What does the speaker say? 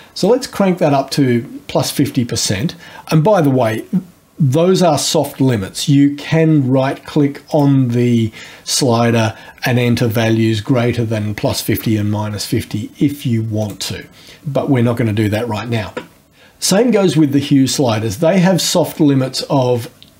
So let's crank that up to plus 50%. And by the way, those are soft limits. You can right click on the slider and enter values greater than plus 50 and minus 50 if you want to, but we're not going to do that right now. Same goes with the hue sliders. They have soft limits of